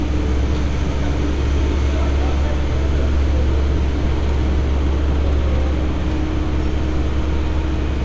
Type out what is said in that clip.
(no speech)